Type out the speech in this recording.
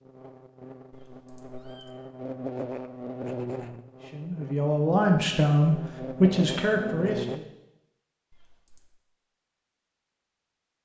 of yellow limestone, which is characteristic